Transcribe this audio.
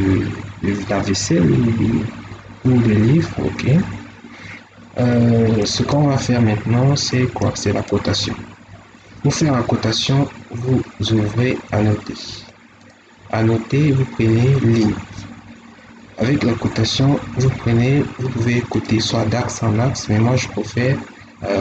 le lave-vaisselle ou les livres. Ok. Ce qu'on va faire maintenant, c'est quoi? C'est la cotation. Pour faire la cotation, vous ouvrez Annoter. Annoter, vous prenez ligne. Avec la cotation, vous pouvez coter soit d'axe en axe, mais moi je préfère